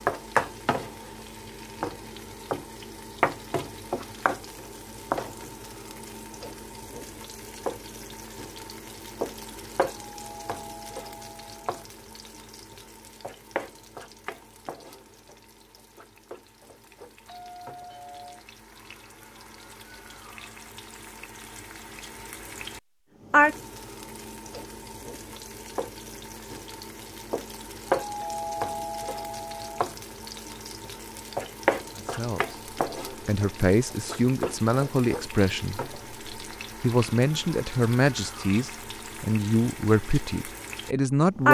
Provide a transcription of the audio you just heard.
And her face assumed its melancholy expression. He was mentioned at Her Majesty's, and you were pitied. It is not